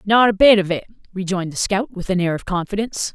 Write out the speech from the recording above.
"Not a bit of it," rejoined the scout with an air of confidence.